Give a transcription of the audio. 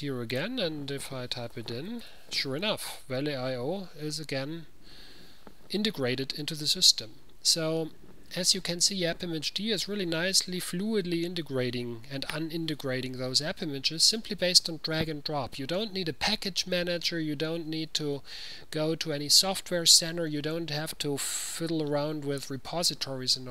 here again, and if I type it in, sure enough, Valley.io is again integrated into the system. So as you can see, AppImageD is really nicely fluidly integrating and unintegrating those app images simply based on drag and drop. You don't need a package manager, you don't need to go to any software center, you don't have to fiddle around with repositories and